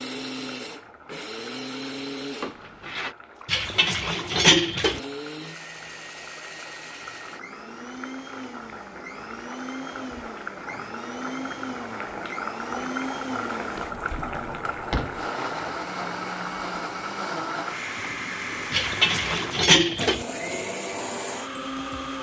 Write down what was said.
(no speech)